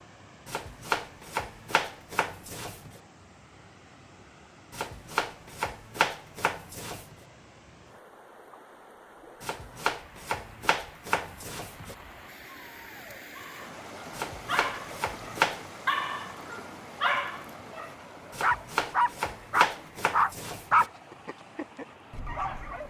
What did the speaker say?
(no speech)